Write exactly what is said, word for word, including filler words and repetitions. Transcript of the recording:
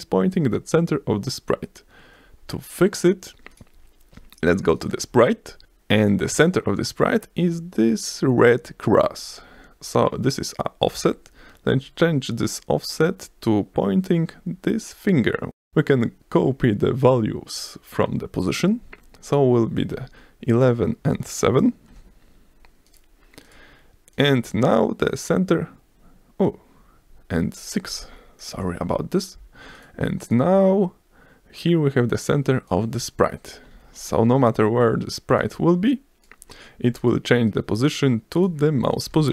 is pointing at the center of the sprite. To fix it, let's go to the sprite, and the center of the sprite is this red cross. So this is our offset. Let's change this offset to pointing this finger. We can copy the values from the position, so will be the eleven and seven. And now the center, oh, and six, sorry about this. And now here we have the center of the sprite. So no matter where the sprite will be, it will change the position to the mouse position.